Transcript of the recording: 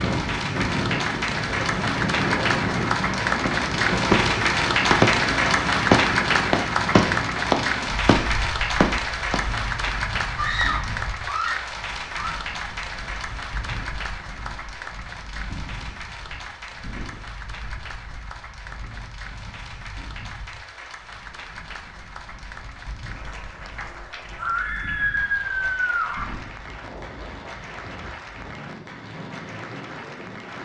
(no speech)